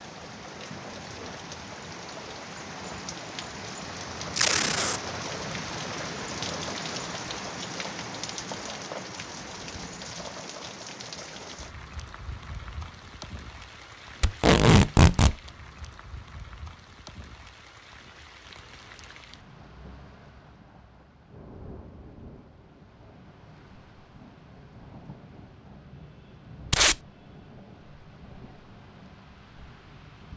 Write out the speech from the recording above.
(no speech)